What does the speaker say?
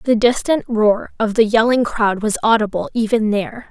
The distant roar of the yelling crowd was audible even there.